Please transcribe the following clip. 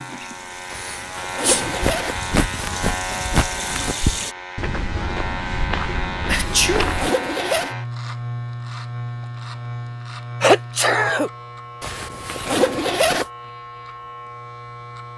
(no speech)